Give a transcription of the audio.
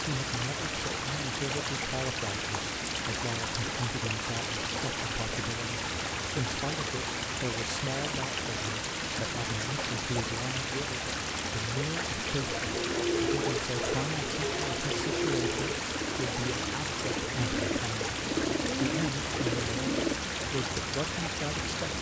Another statement is able to qualify this as well as hinted at with such a possibility, in spite of which there was small likelihood of having reference to his longevity. The mere occasion of even so prominent a situation would be an object anticlimax. The end, in their words, was but what he might expect